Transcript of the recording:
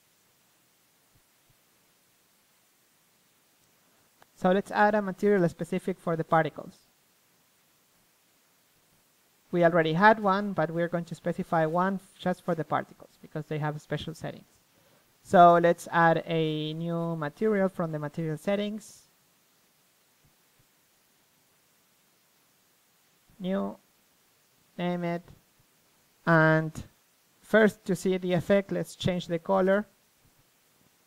So let's add a material specific for the particles. We already had one, but we're going to specify one just for the particles because they have special settings. So let's add a new material from the material settings. New, name it, and first to see the effect, let's change the color.